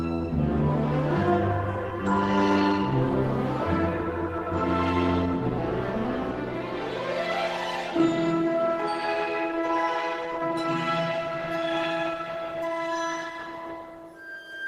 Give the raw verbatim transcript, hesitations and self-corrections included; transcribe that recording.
(no speech)